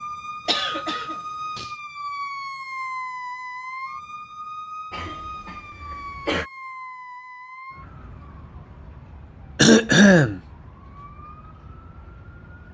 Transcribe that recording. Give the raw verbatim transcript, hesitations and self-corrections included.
(no speech)